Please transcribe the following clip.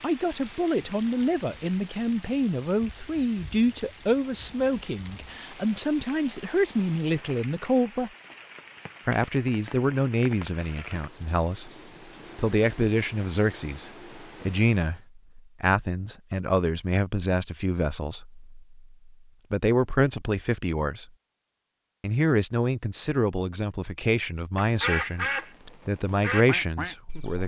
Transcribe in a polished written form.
I got a bullet on the liver in the campaign of '03 due to over-smoking, and sometimes it hurts me a little in the cold weather. After these, there were no navies of any account in Hellas, till the expedition of Xerxes. Aegina, Athens, and others may have possessed a few vessels, but they were principally 50 oars. And here is no inconsiderable exemplification of my assertion that the migrations were the